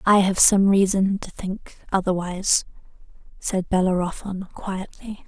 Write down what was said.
"I have some reason to think otherwise," said Bellerophon quietly.